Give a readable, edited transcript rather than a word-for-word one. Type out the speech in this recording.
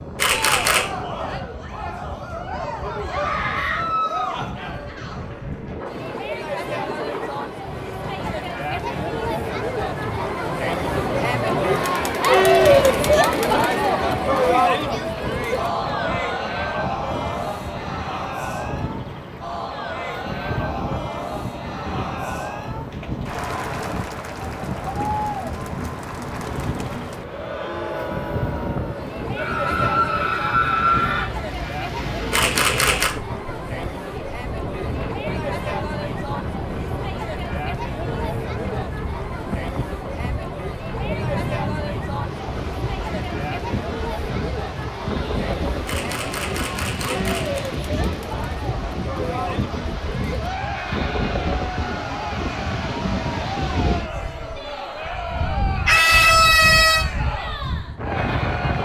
(no speech)